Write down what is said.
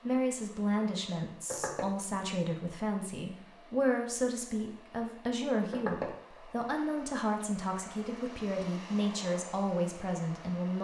Marius's blandishments, all saturated with fancy, were, so to speak, of azure hue. Though unknown to hearts intoxicated with purity, nature is always present and will